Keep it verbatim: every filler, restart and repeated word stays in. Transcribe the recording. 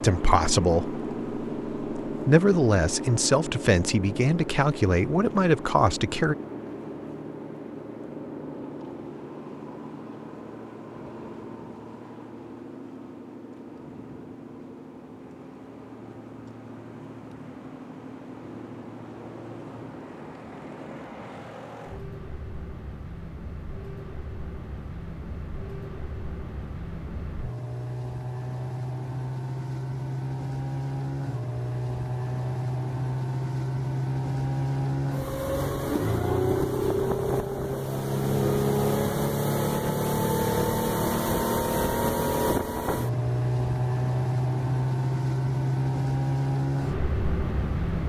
It's impossible. Nevertheless, in self-defense, he began to calculate what it might have cost to carry.